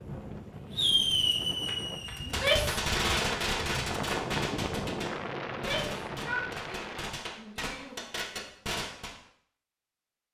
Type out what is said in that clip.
(no speech)